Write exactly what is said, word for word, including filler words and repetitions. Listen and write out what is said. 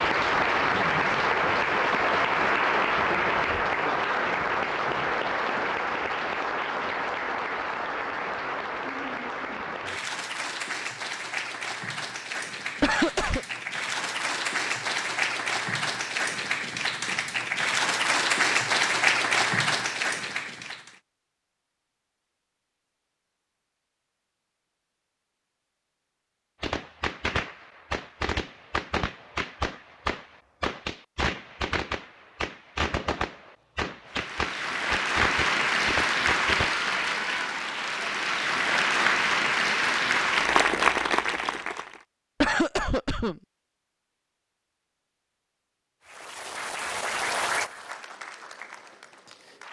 (no speech)